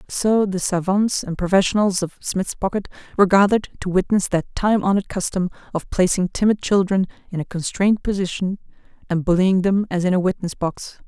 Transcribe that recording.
So the savants and professionals of Smith's Pocket were gathered to witness that time-honored custom of placing timid children in a constrained position and bullying them as in a witness box.